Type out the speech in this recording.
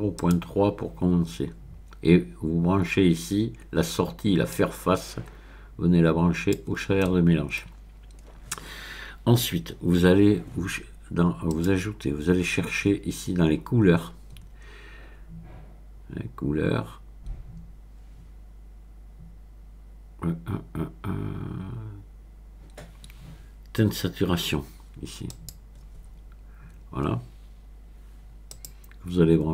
0.3 pour commencer. Et vous branchez ici la sortie, la faire face, venez la brancher au chaire de mélange. Ensuite, vous allez vous allez chercher ici dans les couleurs. Les couleurs. Teinte saturation, ici. Voilà. Vous allez brancher.